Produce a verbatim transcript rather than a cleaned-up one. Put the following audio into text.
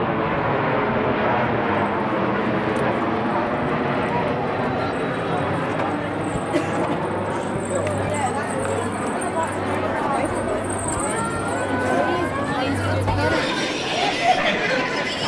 (no speech)